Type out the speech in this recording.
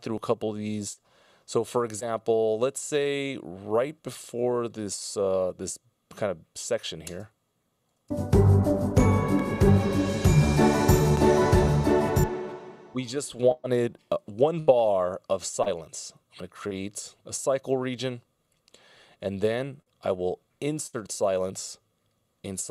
through a couple of these. So for example, let's say right before this this kind of section here. We just wanted 1 bar of silence. I'm going to create a cycle region, and then I will insert silence inside.